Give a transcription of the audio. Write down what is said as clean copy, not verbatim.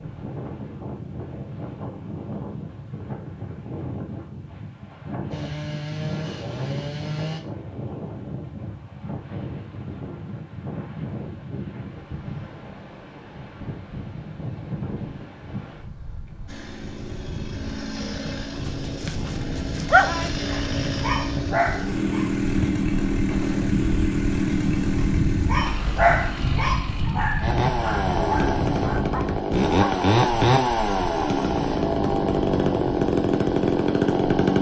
(no speech)